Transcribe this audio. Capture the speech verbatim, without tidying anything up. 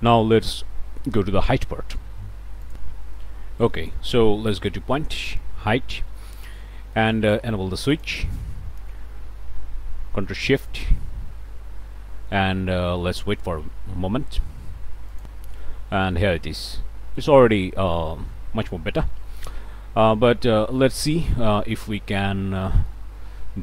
Now let's go to the height part. Okay, so let's go to point, height, and uh, enable the switch. Control Shift, and uh, let's wait for a moment. And here it is. It's already uh, much more better. Uh, but uh, let's see uh, if we can uh,